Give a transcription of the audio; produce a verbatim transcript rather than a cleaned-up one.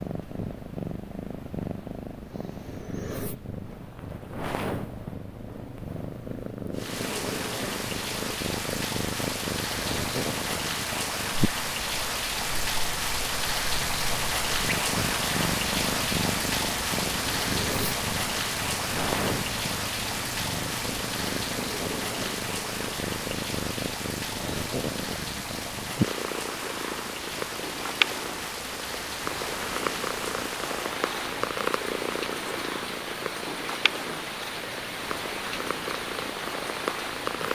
(no speech)